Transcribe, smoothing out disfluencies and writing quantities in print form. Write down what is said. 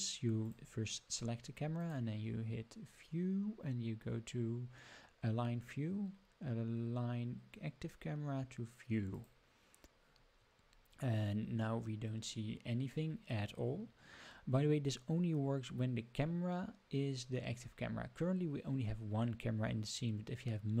You first select the camera and then you hit view and you go to align view, align active camera to view. And now we don't see anything at all. By the way, this only works when the camera is the active camera. Currently we only have one camera in the scene, but if you have